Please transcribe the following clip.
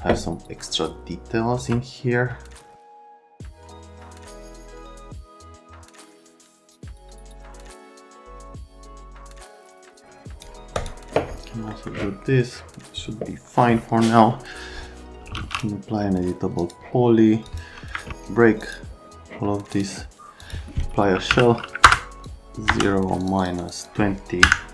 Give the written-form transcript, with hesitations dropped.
have some extra details in here. Can also do this. Should be fine for now. Can apply an editable poly, break all of this, apply a shell, 0 - 20